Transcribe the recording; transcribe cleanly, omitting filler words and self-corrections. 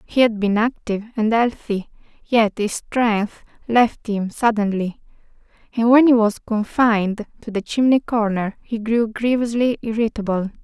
He had been active and healthy, yet his strength left him suddenly. And when he was confined to the chimney corner, he grew grievously irritable.